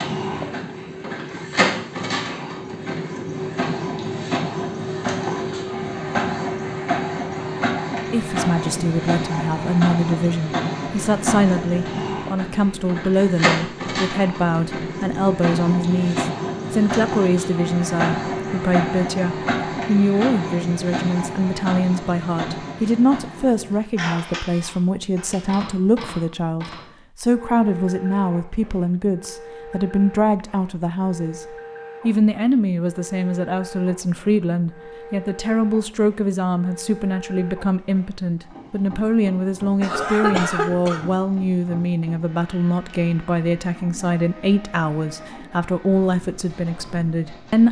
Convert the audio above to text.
If His Majesty would let him have another division. He sat silently on a campstool below the mill, with head bowed and elbows on his knees. "Then Clapore's division, sire," replied Berthier, who knew all the divisions, regiments, and battalions by heart. He did not at first recognize the place from which he had set out to look for the child. So crowded was it now with people and goods that had been dragged out of the houses. Even the enemy was the same as at Austerlitz and Friedland, yet the terrible stroke of his arm had supernaturally become impotent. But Napoleon, with his long experience of war, well knew the meaning of a battle not gained by the attacking side in 8 hours, after all efforts had been expended.